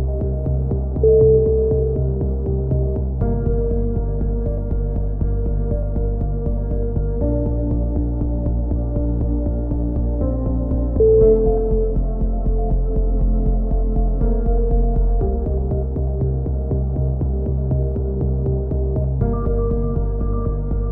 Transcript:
(no speech)